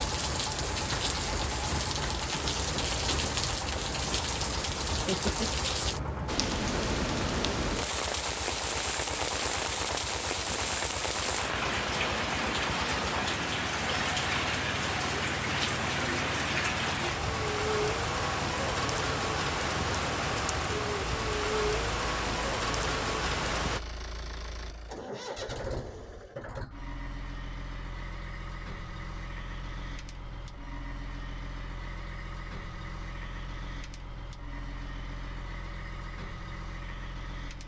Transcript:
(no speech)